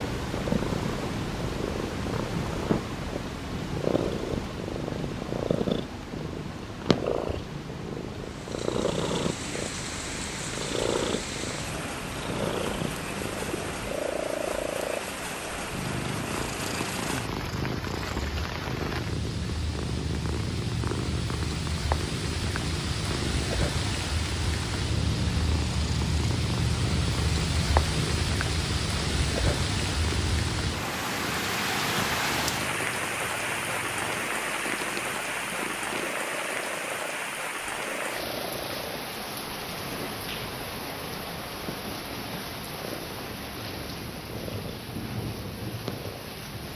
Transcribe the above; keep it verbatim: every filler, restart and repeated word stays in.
(no speech)